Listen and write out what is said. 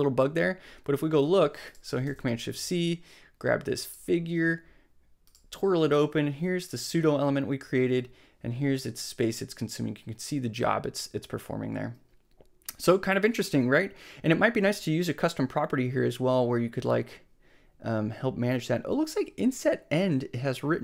little bug there. But if we go look, so here Command-Shift-C, grab this figure, twirl it open. Here's the pseudo element we created, and here's its space it's consuming. You can see the job it's performing there. So kind of interesting, right? And it might be nice to use a custom property here as well, where you could like help manage that. Oh, it looks like inset end has written